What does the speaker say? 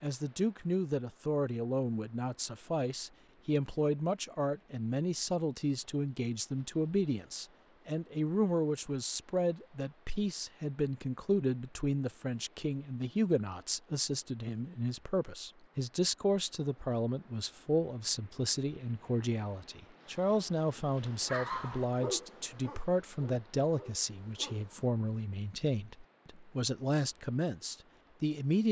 As the duke knew that authority alone would not suffice, he employed much art and many subtleties to engage them to obedience, and a rumor which was spread that peace had been concluded between the French king and the Huguenots assisted him in his purpose. His discourse to the Parliament was full of simplicity and cordiality. Charles now found himself obliged to depart from that delicacy which he had formerly maintained. Was at last commenced. The immediate